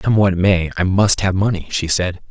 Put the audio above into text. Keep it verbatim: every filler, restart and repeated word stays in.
"Come what may, I must have money," she said.